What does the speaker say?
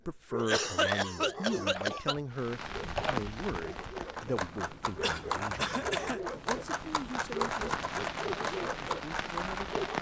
prefer commanding Eve by telling her a word that we both think is dangerous. What suppose you say